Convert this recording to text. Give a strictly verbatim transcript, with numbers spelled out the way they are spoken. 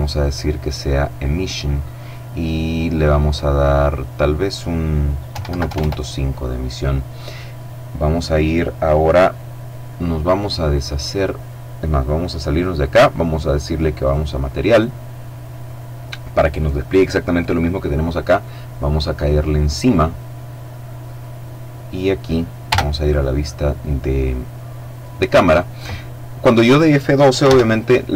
vamos a decir que sea emission y le vamos a dar tal vez un uno punto cinco de emisión. Vamos a ir ahora, nos vamos a deshacer, es más, vamos a salirnos de acá, vamos a decirle que vamos a material para que nos despliegue exactamente lo mismo que tenemos acá. Vamos a caerle encima y aquí vamos a ir a la vista de, de cámara. Cuando yo de F doce, obviamente